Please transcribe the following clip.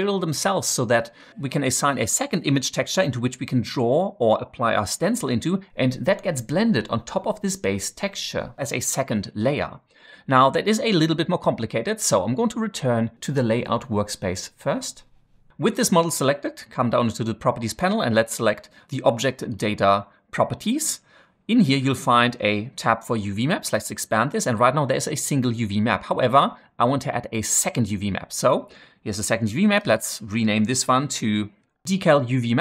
themselves so that we can assign a second image texture into which we can draw or apply our stencil into, and that gets blended on top of this base texture as a second layer. Now that is a little bit more complicated, so I'm going to return to the layout workspace first. With this model selected, come down to the properties panel and let's select the object data properties. In here, you'll find a tab for UV maps. Let's expand this. And right now there's a single UV map. However, I want to add a second UV map. So here's a second UV map. Let's rename this one to decal UV map.